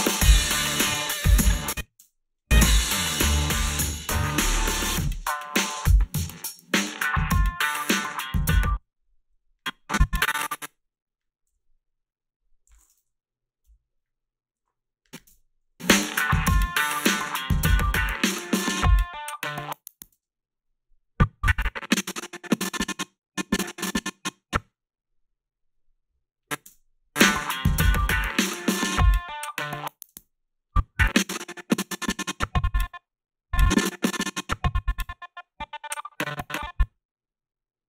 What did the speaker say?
(no speech)